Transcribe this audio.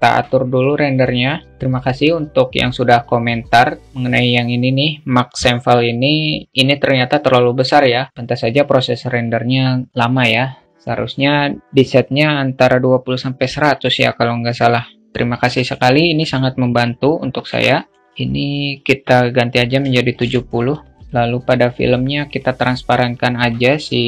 kita atur dulu rendernya. Terima kasih untuk yang sudah komentar mengenai yang ini nih, Max Sample ini ternyata terlalu besar ya. Pantas saja proses rendernya lama ya. Seharusnya di setnya antara 20-100 ya kalau nggak salah. Terima kasih sekali, ini sangat membantu untuk saya. Ini kita ganti aja menjadi 70. Lalu pada filmnya kita transparankan aja si